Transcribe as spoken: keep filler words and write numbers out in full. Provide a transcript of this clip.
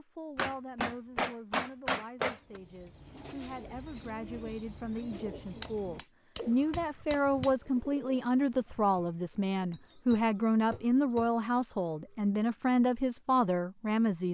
full well that Moses was one of the wisest sages who had ever graduated from the Egyptian schools, knew that Pharaoh was completely under the thrall of this man who had grown up in the royal household and been a friend of his father, Rameses